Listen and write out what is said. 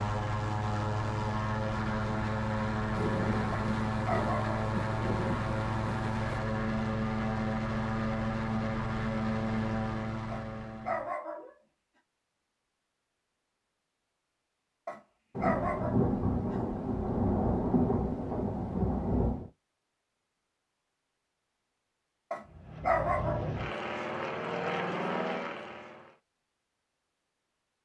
(no speech)